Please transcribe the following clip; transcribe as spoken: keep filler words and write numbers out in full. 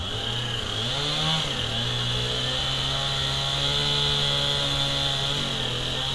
(no speech)